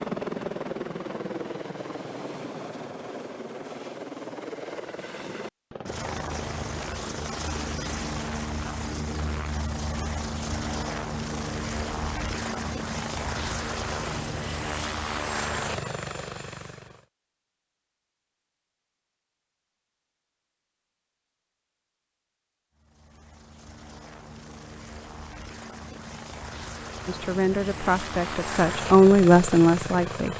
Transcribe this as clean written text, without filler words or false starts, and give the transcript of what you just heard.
To render the prospect of such only less and less likely.